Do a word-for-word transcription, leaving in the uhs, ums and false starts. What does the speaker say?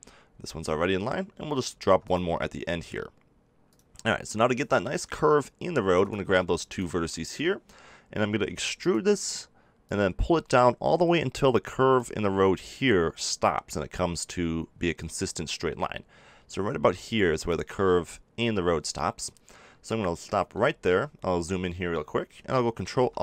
This one's already in line, and we'll just drop one more at the end here. Alright, so now to get that nice curve in the road, I'm going to grab those two vertices here, and I'm going to extrude this, and then pull it down all the way until the curve in the road here stops, and it comes to be a consistent straight line. So right about here is where the curve in the road stops. So I'm going to stop right there. I'll zoom in here real quick, and I'll go Control